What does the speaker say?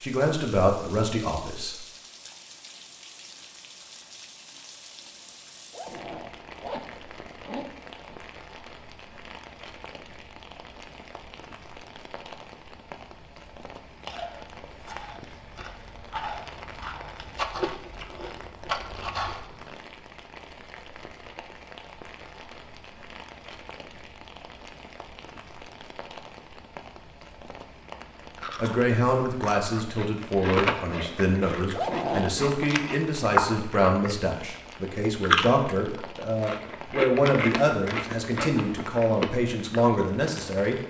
She glanced about the rusty office. A greyhound with glasses tilted forward on his thin nose and a silky, indecisive brown mustache. The case where where one of the others has continued to call on patients longer than necessary